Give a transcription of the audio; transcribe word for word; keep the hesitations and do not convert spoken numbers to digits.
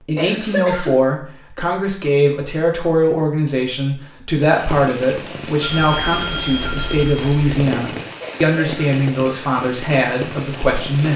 In eighteen oh four, Congress gave a territorial organization to that part of it which now constitutes the state of Louisiana. The understanding those fathers had of the question